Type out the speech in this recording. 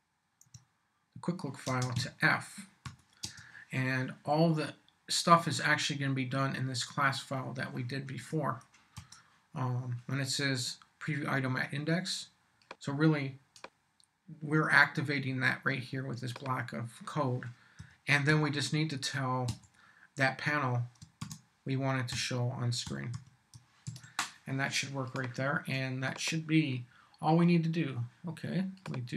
the quick look file to F. And all the stuff is actually going to be done in this class file that we did before. When it says preview item at index, so really we're activating that right here with this block of code. And then we just need to tell that panel we want it to show on screen. And that should work right there, and that should be all we need to do. Okay, we do